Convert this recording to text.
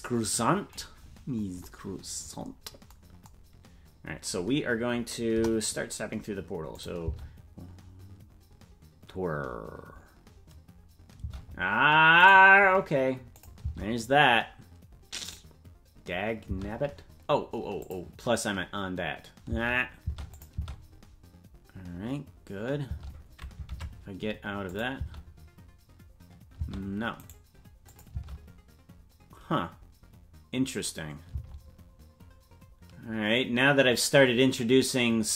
croissant means croissant. Alright, so we are going to start stepping through the portal. So tour. Okay. There's that. Dag nabbit. Oh. Plus I'm on that. Alright, good. If I get out of that. No. Huh. Interesting. Alright, now that I've started introducing